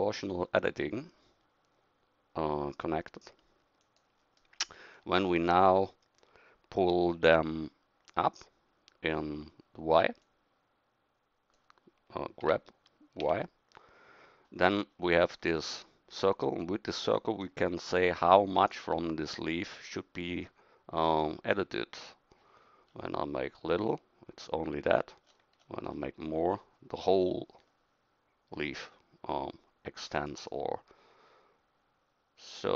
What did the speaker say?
proportional editing connected. When we now pull them up in Y, grab Y, then we have this circle, and with this circle we can say how much from this leaf should be edited. When I make little, it's only that. When I make more, the whole leaf extends or so.